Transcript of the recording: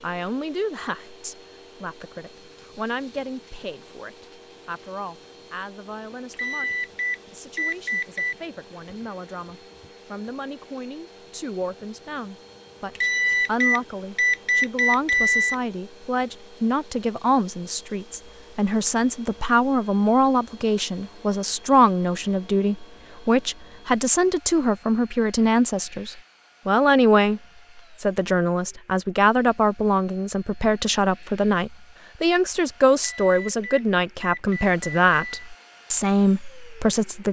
I only do that, laughed the critic, when I'm getting paid for it. After all, as the violinist remarked, the situation is a favorite one in melodrama, from the money coining to orphans found. But, unluckily, she belonged to a society pledged not to give alms in the streets, and her sense of the power of a moral obligation was a strong notion of duty, which had descended to her from her Puritan ancestors. "Well, anyway," said the journalist, as we gathered up our belongings and prepared to shut up for the night, "the youngster's ghost story was a good nightcap compared to that." "Same," persisted the